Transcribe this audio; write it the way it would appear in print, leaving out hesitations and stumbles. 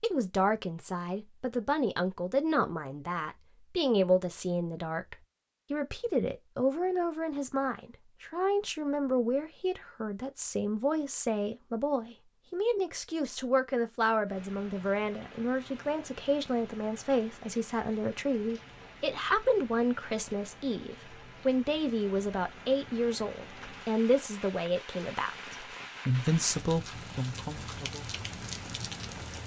It was dark inside, but the bunny uncle did not mind that, being able to see in the dark. He repeated it over and over in his mind, trying to remember where he had heard that same voice say, "my boy." He made an excuse to work in the flower beds along the veranda in order to glance occasionally at the man's face as he sat under a tree. It happened one Christmas Eve, when Davy was about 8 years old, and this is the way it came about. Invincible, unconquerable.